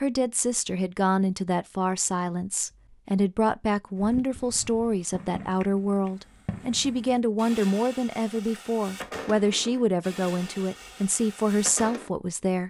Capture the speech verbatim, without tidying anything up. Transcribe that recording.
Her dead sister had gone into that far silence and had brought back wonderful stories of that outer world, and she began to wonder more than ever before whether she would ever go into it and see for herself what was there.